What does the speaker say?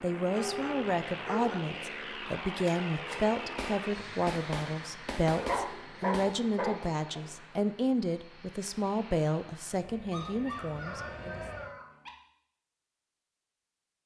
They rose from a wreck of oddments that began with felt-covered water bottles, belts, and regimental badges, and ended with a small bale of second-hand uniforms